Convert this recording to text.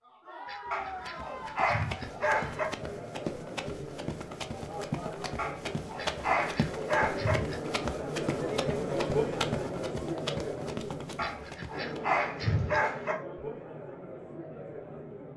(no speech)